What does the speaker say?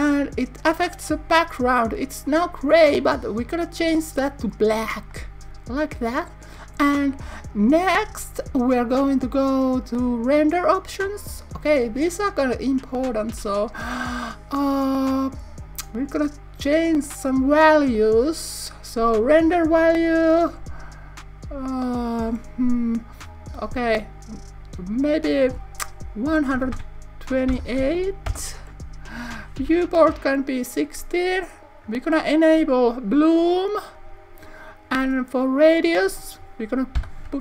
and it affects the background. It's now gray, but we're gonna change that to black, like that. And next we're going to go to render options. Okay, these are kind of important, so we're gonna change some values. So render value, okay, maybe 128. Viewport can be 16. We're gonna enable bloom, and for radius we're gonna